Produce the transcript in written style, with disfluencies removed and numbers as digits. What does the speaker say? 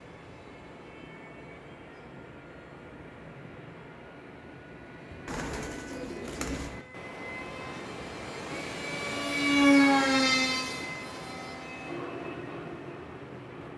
(no speech)